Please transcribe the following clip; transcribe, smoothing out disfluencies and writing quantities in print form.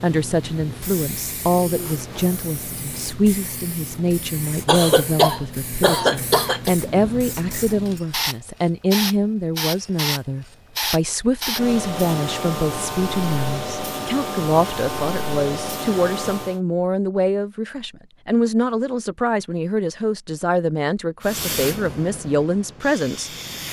Under such an influence, all that was gentlest and sweetest in his nature might well develop with rapidity, and every accidental roughness, and in him there was no other, by swift degrees vanish from both speech and manners. Count Galofta thought it was to order something more in the way of refreshment, and was not a little surprised when he heard his host desire the man to request a favor of Miss Yoland's presence.